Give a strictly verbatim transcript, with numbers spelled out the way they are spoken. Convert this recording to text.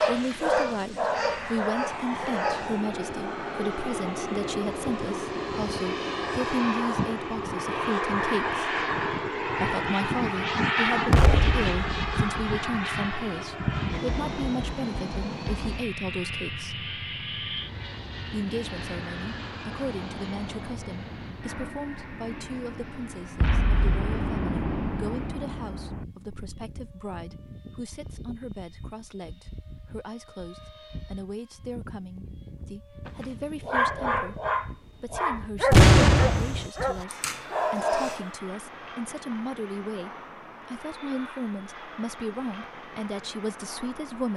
When we first arrived, we went and thanked Her Majesty for the present that she had sent us. Also, gave him these eight boxes of fruit and cakes. I thought my father, who had been quite ill since we returned from Paris, would not be much benefited if he ate all those cakes. The engagement ceremony, according to the Manchu custom, is performed by two of the princesses of the royal family, going to the house of the prospective bride, who sits on her bed cross-legged, her eyes closed, and awaits their coming. She had a very fierce temper, but seeing her so gracious to us, and talking to us in such a motherly way, I thought my informant must be wrong, and that she was the sweetest woman